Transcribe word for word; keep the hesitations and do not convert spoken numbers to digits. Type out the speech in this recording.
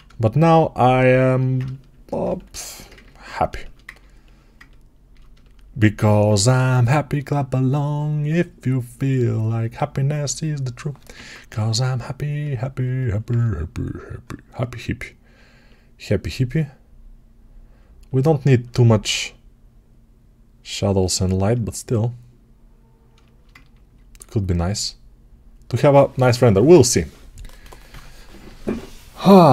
But now I am uh, happy. Because I'm happy, clap along if you feel like happiness is the truth. Because I'm happy, happy, happy, happy, happy, happy hippie. Happy hippie. We don't need too much shadows and light, but still. It could be nice. To have a nice render, we'll see.